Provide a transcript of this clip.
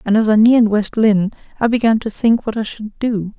and as I neared West Lynne, I began to think what I should do.